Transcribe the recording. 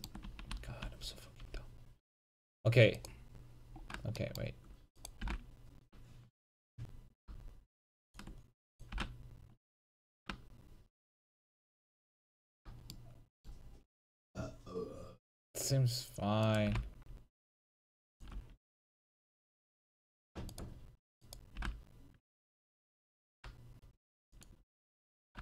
God, I'm so fucking dumb. Okay. Okay, wait. Seems fine.